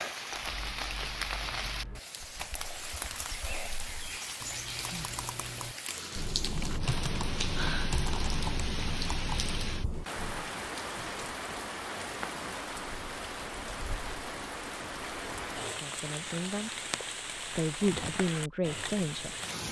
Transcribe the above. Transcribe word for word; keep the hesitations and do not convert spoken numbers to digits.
Gonna bring them. They would have been in great danger.